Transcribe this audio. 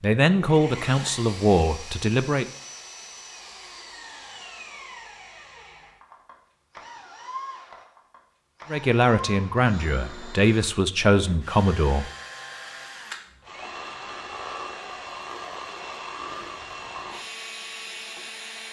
They then called a council of war to deliberate. Regularity and grandeur, Davis was chosen Commodore.